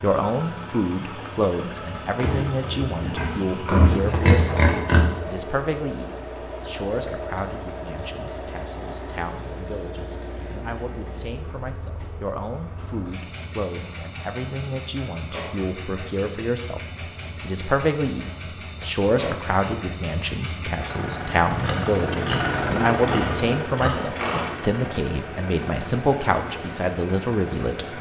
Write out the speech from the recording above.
Your own food, clothes, and everything that you want, you will procure for yourself. It is perfectly easy. The shores are crowded with mansions, castles, towns, and villages, and I will do the same for myself. Your own food, clothes, and everything that you want, you will procure for yourself. It is perfectly easy. The shores are crowded with mansions, castles, towns, and villages, and I will do the same for myself. In the cave, and made my simple couch beside the little rivulet,